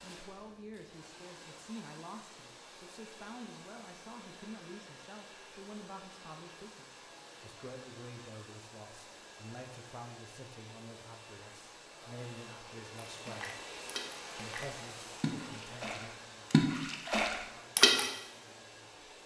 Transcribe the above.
In 12 years he scarce had seen I lost him, but so found as well I saw he could not lose himself, but went about his father's business. Was greatly grieved over his loss, and later found the city honoured Abderus, naming him after his lost friend, and the present